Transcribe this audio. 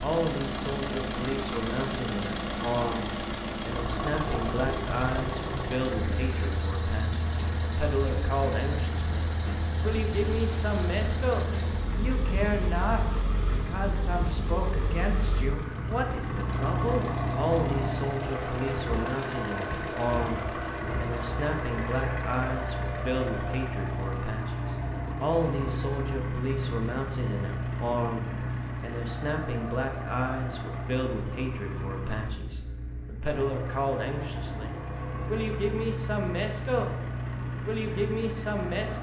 All of these social beliefs surrounding it are, and his snapping black eyes were filled with hatred for Pat. The peddler called anxiously. "Will you give me some mescal?" "You care not, because some spoke against you. What is the trouble?" All of these soldier police were mounting him, armed, and their snapping black eyes were filled with hatred for Apaches. All of these soldier police were mounted and armed, and their snapping black eyes were filled with hatred for Apaches. The peddler called anxiously, "Will you give me some mescal? Will you give me some mescal?"